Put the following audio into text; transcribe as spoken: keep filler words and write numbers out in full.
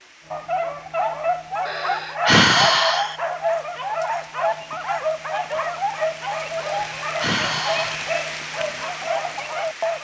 (no speech)